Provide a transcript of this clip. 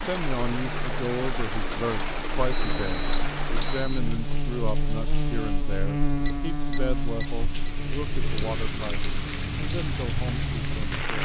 Semyon used to go over his verse twice a day, examine and screw up nuts here and there, keep bed level, look at the water pipes, and then go home to